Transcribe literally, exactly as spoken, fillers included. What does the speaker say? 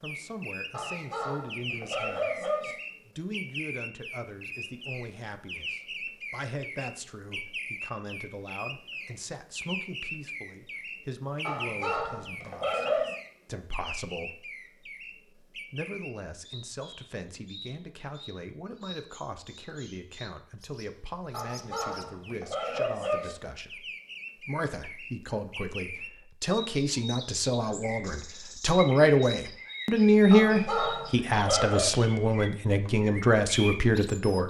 From somewhere, a saying floated into his head. Doing good unto others is the only happiness. By heck, that's true, he commented aloud, and sat smoking peacefully, his mind aglow with pleasant thoughts. It's impossible. Nevertheless, in self-defense, he began to calculate what it might have cost to carry the account until the appalling magnitude of the risk shut off the discussion. Martha, he called quickly, tell Casey not to sell out Waldron. Tell him right away. Near here? He asked of a slim woman in a gingham dress who appeared at the door.